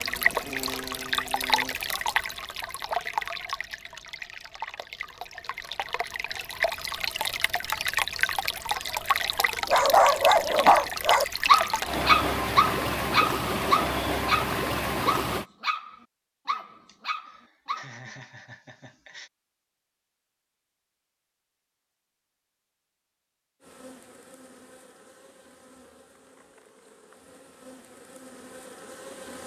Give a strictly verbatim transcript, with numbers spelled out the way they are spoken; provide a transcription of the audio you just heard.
(no speech)